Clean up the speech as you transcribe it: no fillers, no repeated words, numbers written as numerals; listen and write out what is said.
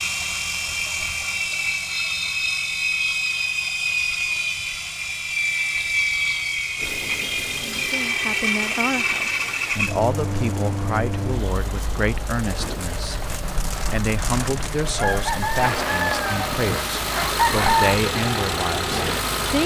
Happened at our house. And all the people cried to the Lord with great earnestness, and they humbled their souls in fastings and prayers, both they and their wives.